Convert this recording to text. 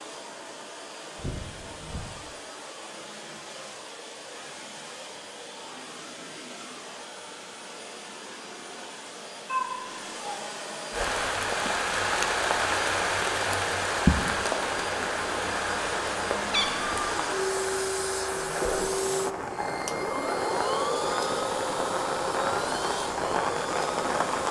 (no speech)